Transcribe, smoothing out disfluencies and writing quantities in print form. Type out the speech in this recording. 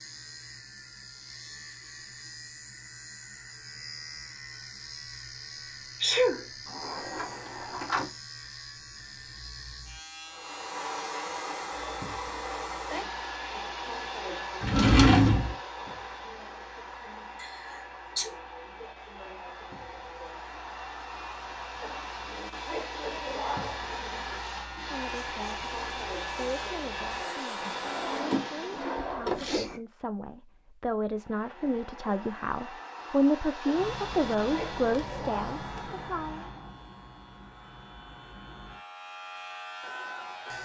Shoo! In some way, though it is not for me to tell you how. When the perfume of the rose grows stale, the flower